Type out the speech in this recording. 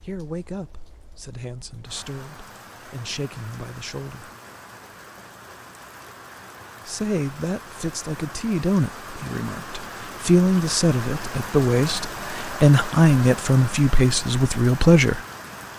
"Here, wake up," said Hansen, disturbed, and shaking him by the shoulder. "Say, that fits like a tea, don't it?" he remarked, feeling the set of it at the waist and eyeing it from a few paces with real pleasure.